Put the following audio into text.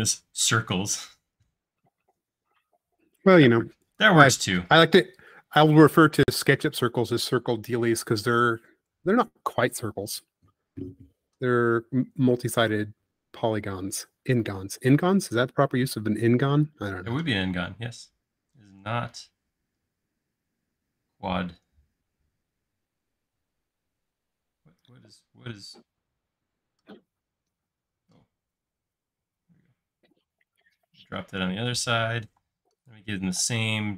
circles. Well, you know, that works too. I like to. I'll refer to SketchUp circles as circle dealies because they're not quite circles. They're multi-sided polygons, ingons. Ingons? Is that the proper use of an ingon? I don't know. It would be an ingon, yes. It is not quad. What is? Oh, drop that on the other side. Let me give them the same